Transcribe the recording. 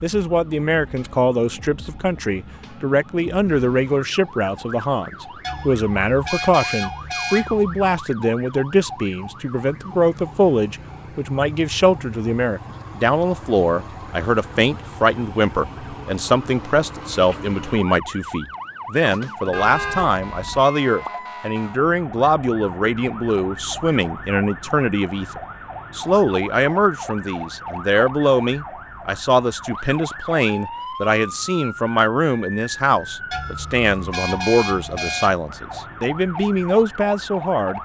This is what the Americans call those strips of country directly under the regular ship routes of the Hans, who as a matter of precaution frequently blasted them with their disc beams to prevent the growth of foliage which might give shelter to the Americans. Down on the floor, I heard a faint, frightened whimper, and something pressed itself in between my 2 feet. Then, for the last time, I saw the Earth, an enduring globule of radiant blue, swimming in an eternity of ether. Slowly, I emerged from these, and there below me, I saw the stupendous plane that I had seen from my room in this house that stands upon the borders of the silences. They've been beaming those paths so hard